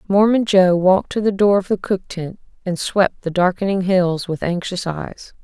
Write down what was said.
Mormon Joe walked to the door of the cook tent and swept the darkening hills with anxious eyes.